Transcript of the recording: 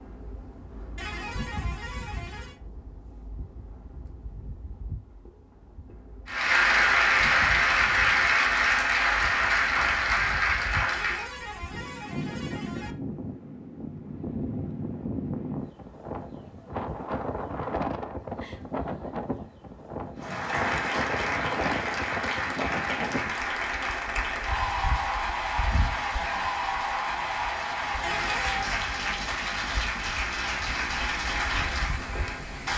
(no speech)